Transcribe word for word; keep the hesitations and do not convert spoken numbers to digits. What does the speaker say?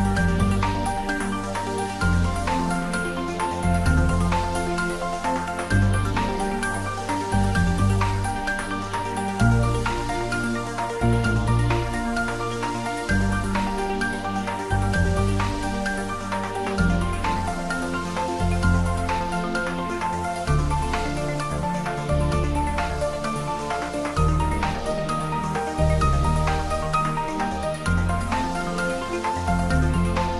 (no speech)